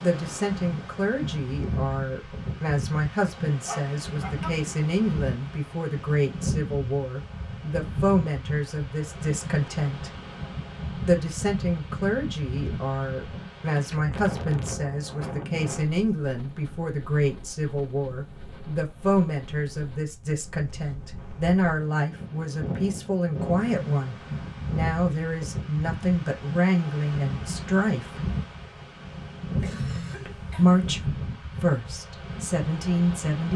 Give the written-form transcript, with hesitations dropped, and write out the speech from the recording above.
The dissenting clergy are, as my husband says was the case in England before the Great Civil War, the fomenters of this discontent. The dissenting clergy are, as my husband says was the case in England before the Great Civil War, the fomenters of this discontent. Then our life was a peaceful and quiet one. Now there is nothing but wrangling and strife. March 1st, 1770.